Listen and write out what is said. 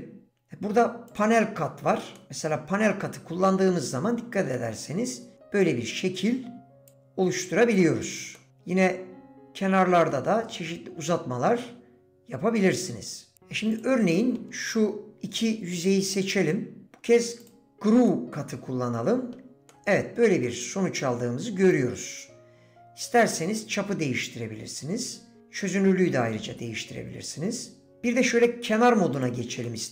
Burada panel kat var. Mesela panel katı kullandığımız zaman dikkat ederseniz böyle bir şekil oluşturabiliyoruz. Yine kenarlarda da çeşitli uzatmalar yapabilirsiniz. Şimdi örneğin şu iki yüzeyi seçelim. Bu kez groove katı kullanalım. Evet, böyle bir sonuç aldığımızı görüyoruz. İsterseniz çapı değiştirebilirsiniz. Çözünürlüğü de ayrıca değiştirebilirsiniz. Bir de şöyle kenar moduna geçelim istedim.